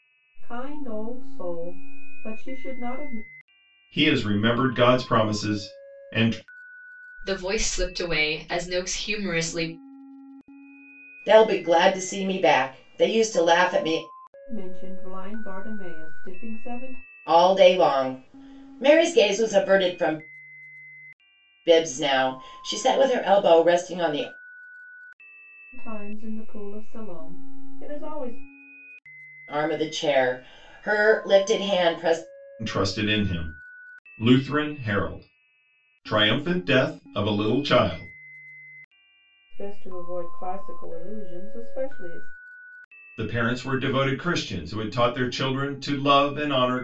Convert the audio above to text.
Kind old soul, but you should not have... He has remembered God's promises and... The voice slipped away as Noakes humorously... They'll be glad to see me back. They used to laugh at me. Mentioned blind Bartimaeus dipping 7 all day long. Mary's gaze was averted from Bibbs now. She sat with her elbow resting on the... Times in the pool of Siloam. It is always... Arm of the chair. Her lifted hand pressed... Trusted in him. Lutheran Herald. Triumphant death of a little child. It's best to avoid classical illusions, especially as... The parents were devoted Christians who had taught their children to love and honor